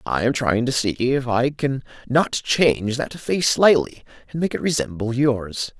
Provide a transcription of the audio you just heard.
I am trying to see if I can not change that face slightly and make it resemble yours.